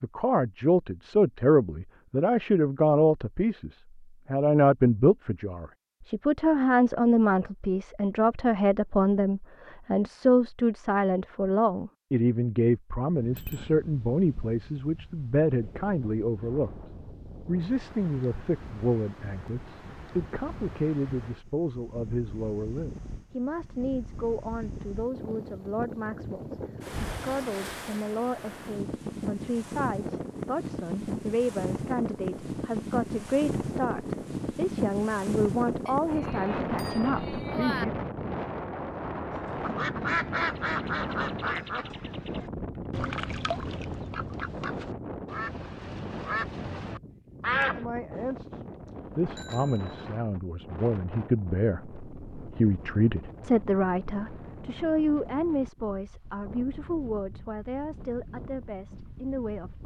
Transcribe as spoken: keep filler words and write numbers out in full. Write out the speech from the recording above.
The car jolted so terribly that I should have gone all to pieces had I not been built for jarring. She put her hands on the mantelpiece and dropped her head upon them, and so stood silent for long. It even gave prominence to certain bony places which the bed had kindly overlooked. Resisting the thick woolen anklets, it complicated the disposal of his lower limb. He must needs go on to those woods of Lord Maxwell's, which girdled the Mellor estate on three sides. Dodgson, the Raeburn candidate, has got a great start. This young man will want all his time to catch him up. My ancestors. This ominous sound was more than he could bear. He retreated, said the writer, to show you and Miss Boyce our beautiful woods while they are still at their best in the way of